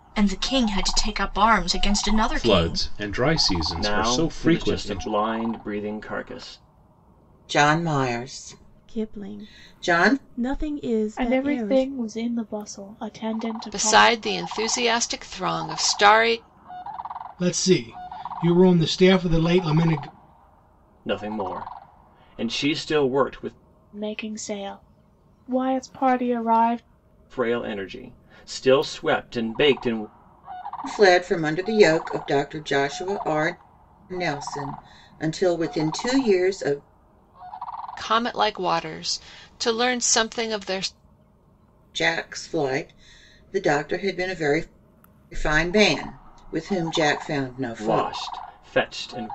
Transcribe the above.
and the king had to take up arms against another Floods king. And dry seasons now, are so frequent. Now, just a blind, breathing carcass. John Myers. Kipling. John? Nothing is and everything was in the bustle, attendant upon. Beside the enthusiastic throng of starry... Let's see. You were on the staff of the late Laminig... Nothing more. And she still worked with... Making sail. Wyatt's party arrived... Frail energy. Still swept and baked and... Fled from under the yoke of Dr. Joshua R. Nelson until within 2 years of... Comet-like waters, to learn something of their... Jack's flight, the doctor had been a very fine man, with whom Jack found no fault. Washed, fetched, and